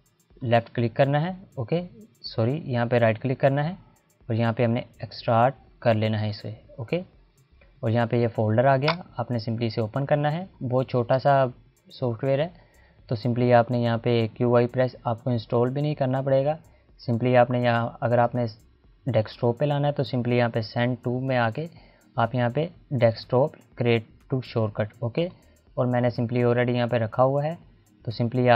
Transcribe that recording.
Left click करना है, okay sorry यहाँ पे राइट क्लिक करना है और यहाँ पे हमने एक्सट्रैक्ट कर लेना है इसे, ओके। और यहाँ पे ये फ़ोल्डर आ गया, आपने सिंपली इसे ओपन करना है। बहुत छोटा सा सॉफ्टवेयर है, तो सिंपली आपने यहाँ पे QI प्रेस आपको इंस्टॉल भी नहीं करना पड़ेगा। सिंपली आपने यहाँ अगर आपने डेस्कटॉप पे लाना है तो सिंपली यहाँ पे सेंड टू में आके आप यहाँ पे desktop create two shortcut, okay. और मैंने सिंपली ऑलरेडी यहाँ पे रखा हुआ है, तो सिंपली